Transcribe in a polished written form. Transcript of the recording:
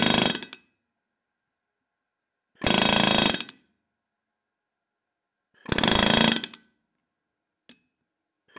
(no speech)